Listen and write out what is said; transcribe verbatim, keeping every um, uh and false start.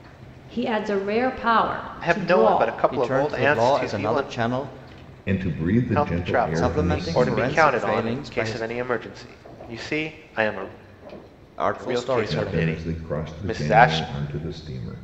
He adds a rare power. I have no one but a couple of old ants to another channel. And to breathe the gentle air supplementing or to be counted on in case of any emergency. You see, I am a artful real case of pity. Missus Ashton. Onto the steamer.